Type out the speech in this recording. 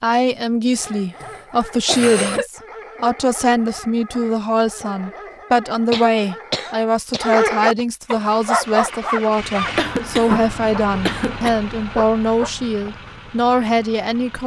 I am Gisli, of the Shieldings. Otto sendeth me to the Hall Sun, but on the way I was to tell tidings to the houses west of the water. So have I done, and bore no shield, nor had he any